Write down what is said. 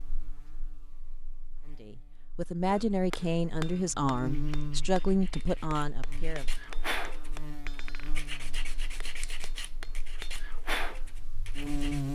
Andy, with imaginary cane under his arm, struggling to put on a pair of